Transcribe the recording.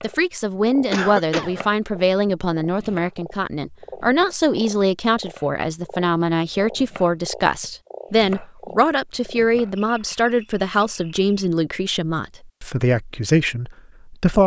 The freaks of wind and weather that we find prevailing upon the North American continent are not so easily accounted for as the phenomena heretofore discussed. Then, wrought up to fury, the mob started for the house of James and Lucretia Mott. For the accusation, the